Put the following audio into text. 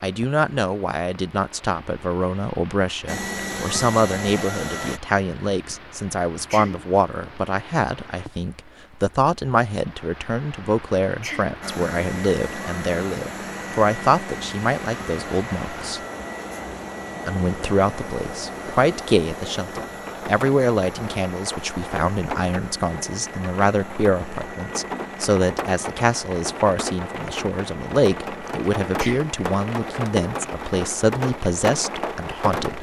I do not know why I did not stop at Verona or Brescia, or some other neighborhood of the Italian lakes, since I was fond of water, but I had, I think, the thought in my head to return to Vauclaire in France, where I had lived and there live, for I thought that she might like those old monks, and went throughout the place, quite gay at the shelter, everywhere lighting candles which we found in iron sconces in the rather queer apartments, so that, as the castle is far seen from the shores of the lake, it would have appeared to one looking thence a place suddenly possessed and haunted.